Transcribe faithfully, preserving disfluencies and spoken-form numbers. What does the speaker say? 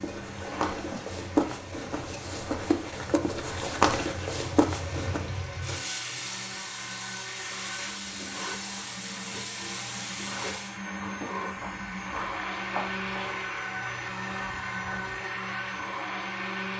(no speech)